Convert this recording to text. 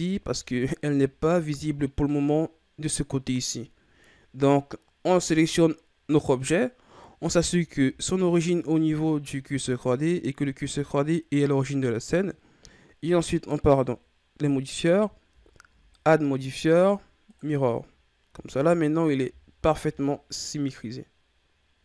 parce qu'elle n'est pas visible pour le moment de ce côté ici. Donc, on sélectionne notre objet, on s'assure que son origine au niveau du curseur 3D et que le curseur 3D est à l'origine de la scène. Et ensuite, on part dans les modifieurs, Add modifier, Mirror. Comme ça, là, maintenant, il est parfaitement symétrisé.